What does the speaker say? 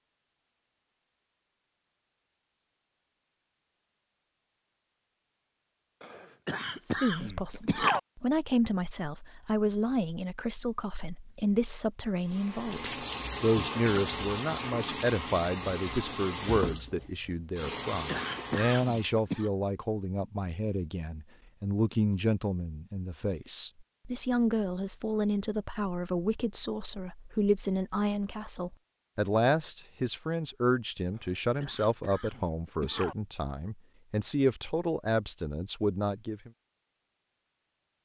Soon as possible. When I came to myself, I was lying in a crystal coffin in this subterranean vault. Those nearest were not much edified by the whispered words that issued therefrom. Then I shall feel like holding up my head again and looking gentlemen in the face. This young girl has fallen into the power of a wicked sorcerer who lives in an iron castle. At last his friends urged him to shut himself up at home for a certain time and see if total abstinence would not give him